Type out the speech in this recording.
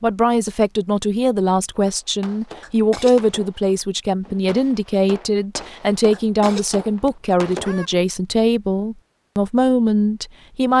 But Bryce affected not to hear the last question. He walked over to the place which Campany had indicated, and taking down the second book, carried it to an adjacent table. For a moment, he might